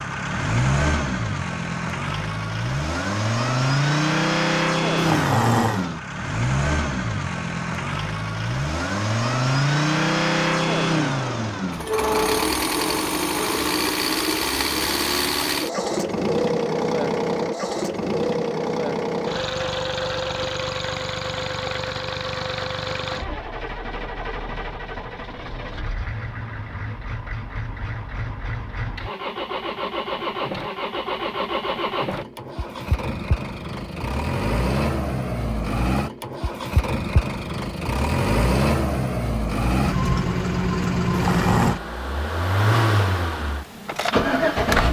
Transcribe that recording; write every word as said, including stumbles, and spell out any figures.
(no speech)